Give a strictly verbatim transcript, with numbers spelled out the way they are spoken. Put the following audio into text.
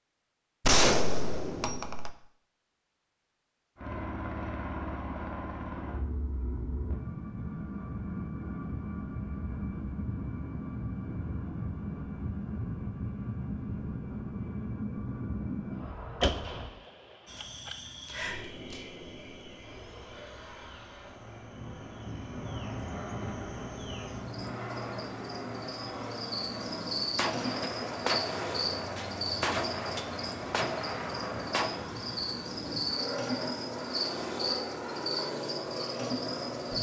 (no speech)